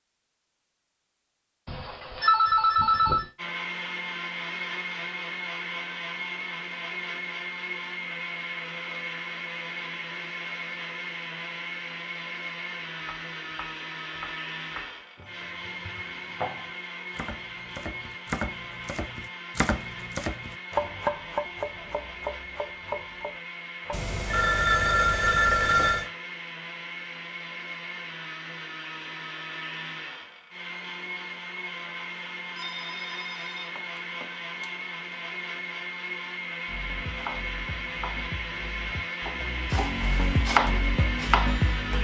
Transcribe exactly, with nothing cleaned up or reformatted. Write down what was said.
(no speech)